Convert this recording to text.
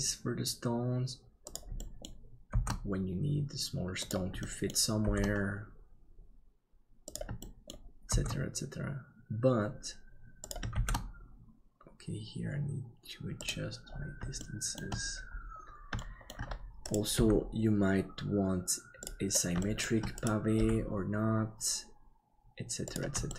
for the stones when you need the smaller stone to fit somewhere, etc, etc. But okay, here I need to adjust my distances. Also, you might want a symmetric pave or not, etc, etc.